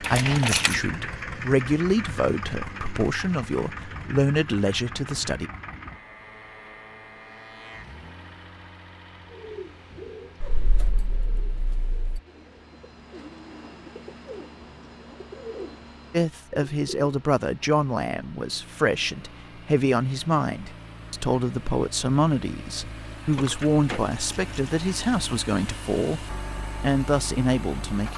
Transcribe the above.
I mean that you should regularly devote a proportion of your learned leisure to the study. Death of his elder brother, John Lamb, was fresh and heavy on his mind. He told of the poet Simonides, who was warned by a spectre that his house was going to fall, and thus enabled to make